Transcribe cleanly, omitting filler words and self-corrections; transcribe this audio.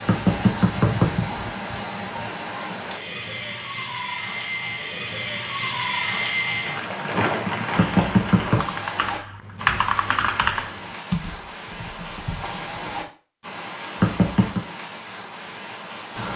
(no speech)